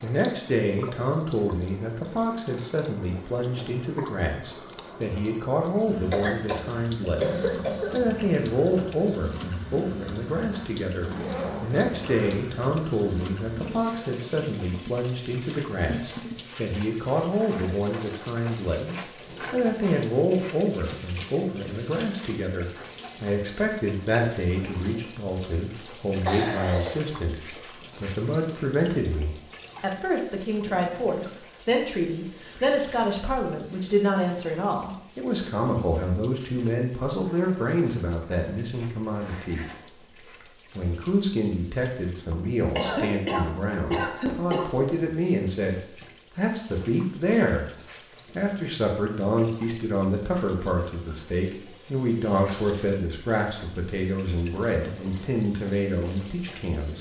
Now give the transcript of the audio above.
The next day Tom told me that the fox had suddenly plunged into the grass, that he had caught hold of one of its hind legs, and that they had rolled over in the grass together. The next day Tom told me that the fox had suddenly plunged into the grass, that he had caught hold of one of its hind legs, and that they had rolled over in the grass together. I expected that day to reach Dalton, home 8 miles distant, but the mud prevented me. At first the king tried force, then treaty, then a Scottish Parliament, which did not answer at all. It was comical how those two men puzzled their brains about that missing commodity. When Coonskin detected some meal stamped in the ground, Pod pointed at me and said, "That's the beef there." After supper, Don feasted on the tougher parts of the steak, and we dogs were fed the scraps of potatoes and bread in tin tomato and peach cans.